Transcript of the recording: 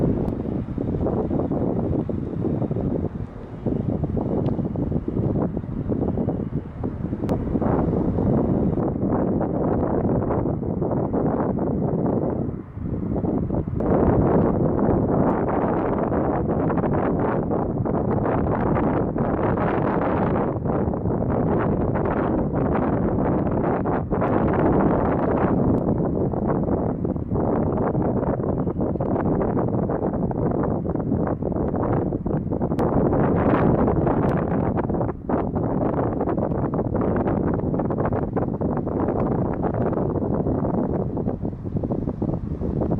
(no speech)